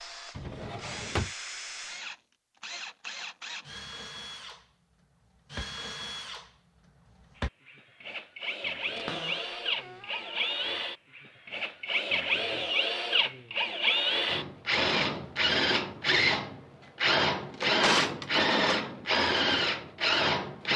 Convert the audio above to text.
(no speech)